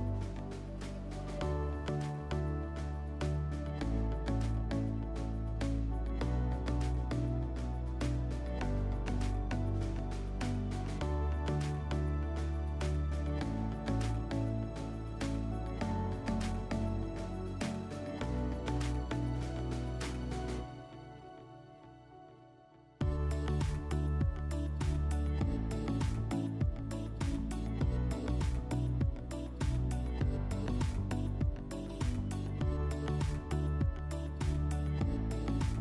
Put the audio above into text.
(no speech)